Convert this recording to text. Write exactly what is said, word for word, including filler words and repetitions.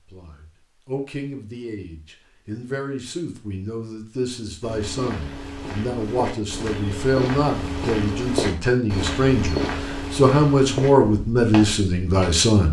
replied, O King of the age, in very sooth we know that this is thy son, and thou wottest that we fail not of diligence in tending a stranger, so how much more with medicining thy son?